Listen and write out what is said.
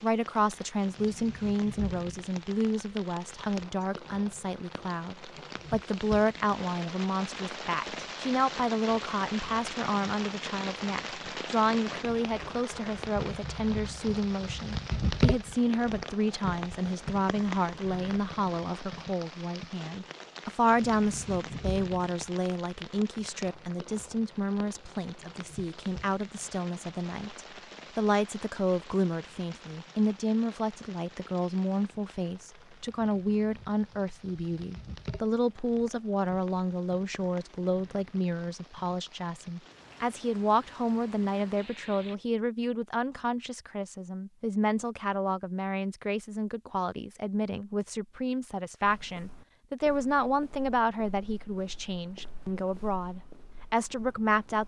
Right across the translucent greens and roses and blues of the west hung a dark, unsightly cloud, like the blurred outline of a monstrous bat. She knelt by the little cot and passed her arm under the child's neck, drawing the curly head close to her throat with a tender, soothing motion. He had seen her but 3 times, and his throbbing heart lay in the hollow of her cold, white hand. Afar down the slope, the bay waters lay like an inky strip, and the distant, murmurous plaint of the sea came out of the stillness of the night. The lights at the cove glimmered faintly. In the dim, reflected light, the girl's mournful face took on a weird, unearthly beauty. The little pools of water along the low shores glowed like mirrors of polished jacinth. As he had walked homeward the night of their betrothal, he had reviewed with unconscious criticism his mental catalogue of Marian's graces and good qualities, admitting, with supreme satisfaction, that there was not one thing about her that he could wish changed and go abroad. Esterbrook mapped out